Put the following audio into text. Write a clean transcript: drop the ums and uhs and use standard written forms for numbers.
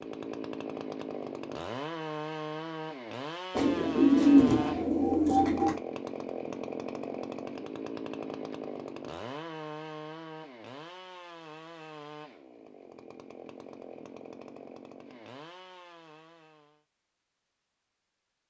(no speech)